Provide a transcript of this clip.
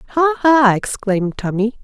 "Ha ha!" exclaimed Tummy.